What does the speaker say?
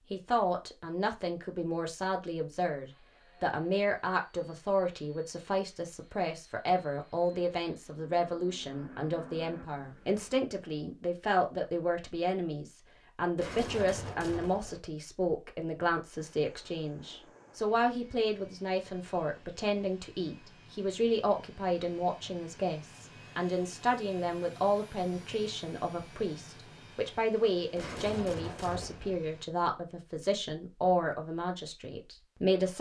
He thought, and nothing could be more sadly absurd, that a mere act of authority would suffice to suppress forever all the events of the Revolution and of the Empire. Instinctively, they felt that they were to be enemies, and the bitterest animosity spoke in the glances they exchanged. So while he played with his knife and fork, pretending to eat, he was really occupied in watching his guests, and in studying them with all the penetration of a priest, which, by the way, is generally far superior to that of a physician or of a magistrate. Made a